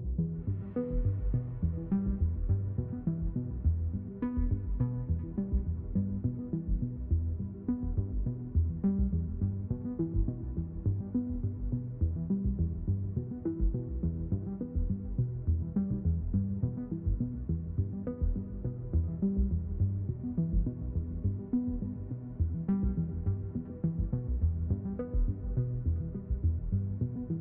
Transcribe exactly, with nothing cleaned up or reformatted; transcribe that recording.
(no speech)